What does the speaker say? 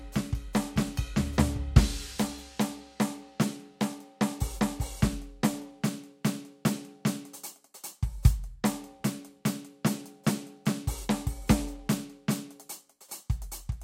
(no speech)